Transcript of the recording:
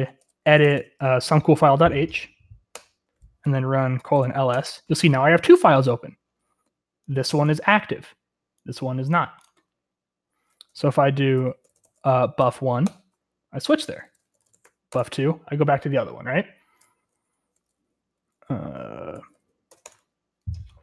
edit somecoolfile.h and then run :ls, you'll see now I have two files open. This one is active. This one is not. So if I do buff1, I switch there. Buff2, I go back to the other one, right?